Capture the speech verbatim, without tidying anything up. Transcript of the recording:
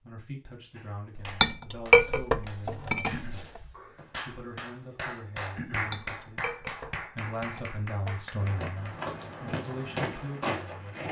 When her feet touched the ground again, the bell still ringing in her ears, she put her hands up to her hair very quickly, and glanced up and down the stony lawn. The desolation appealed to her like a